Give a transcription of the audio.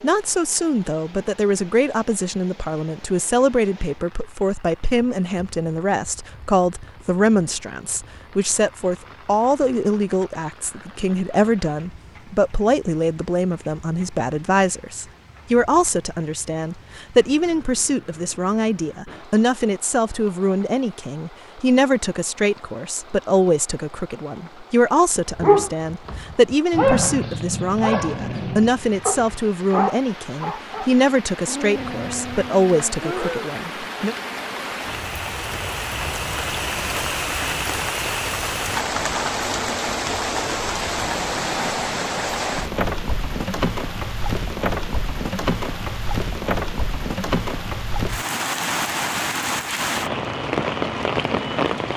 Not so soon, though, but that there was a great opposition in the Parliament to a celebrated paper put forth by Pym and Hampden and the rest, called the Remonstrance, which set forth all the illegal acts that the king had ever done, but politely laid the blame of them on his bad advisers. You are also to understand that even in pursuit of this wrong idea, enough in itself to have ruined any king, he never took a straight course, but always took a crooked one. You are also to understand that even in pursuit of this wrong idea, enough in itself to have ruined any king, he never took a straight course, but always took a crooked one.